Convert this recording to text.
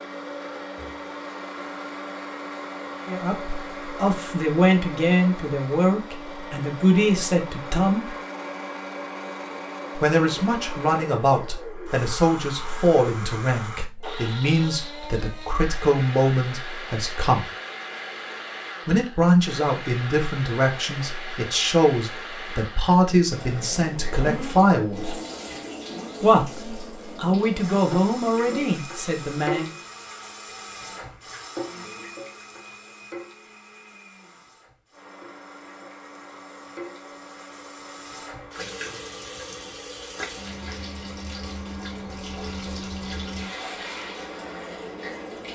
Up, off they went again to their work, and the goody said to Tom, "When there is much running about, and the soldiers fall into rank, it means that the critical moment has come. When it branches out in different directions, it shows that parties have been sent to collect firewood." "What, are we to go home already?" said the man.